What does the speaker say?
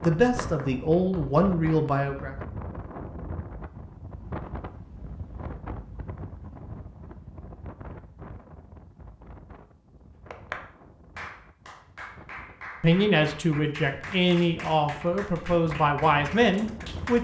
The best of the old one-reel biography. Opinion as to reject any offer proposed by wise men with